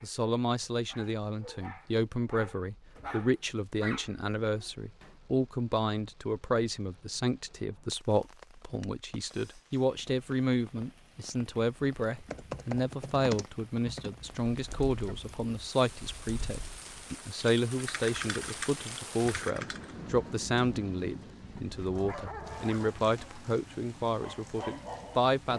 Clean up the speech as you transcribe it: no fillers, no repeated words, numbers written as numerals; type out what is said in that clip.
The solemn isolation of the island tomb, the open breviary, the ritual of the ancient anniversary, all combined to appraise him of the sanctity of the spot upon which he stood. He watched every movement, listened to every breath, and never failed to administer the strongest cordials upon the slightest pretext. A sailor who was stationed at the foot of the foreshrouds dropped the sounding lead into the water, and in reply to approaching inquiries reported 5